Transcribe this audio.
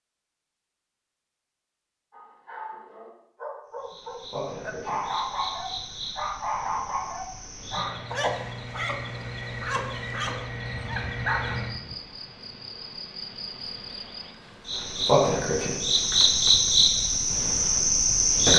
Fuck that cricket.